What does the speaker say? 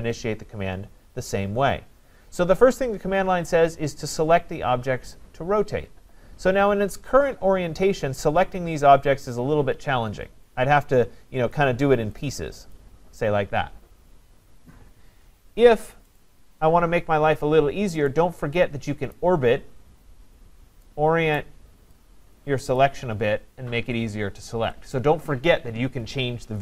initiate the command the same way. So the first thing the command line says is to select the objects to rotate. So now in its current orientation, selecting these objects is a little bit challenging. I'd have to, kind of do it in pieces, say like that. If I want to make my life a little easier, don't forget that you can orient your selection a bit and make it easier to select. So don't forget that you can change the